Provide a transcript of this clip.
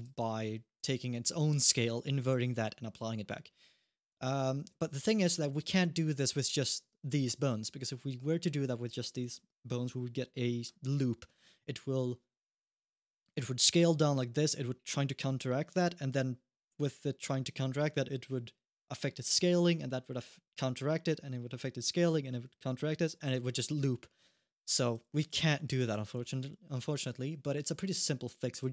by taking its own scale, inverting that, and applying it back. But the thing is that we can't do this with just these bones, because if we were to do that with just these bones, we would get a loop. It would scale down like this, it would try to counteract that, and then with it trying to counteract that, it would affect its scaling, and that would counteract it, and it would affect its scaling, and it would counteract it, and it would just loop. So we can't do that, unfortunately, but it's a pretty simple fix.